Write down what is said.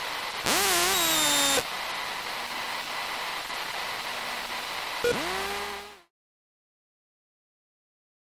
(no speech)